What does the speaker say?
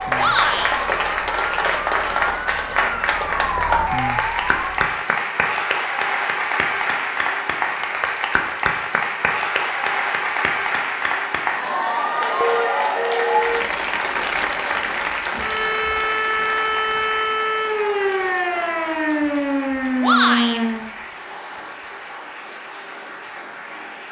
Why?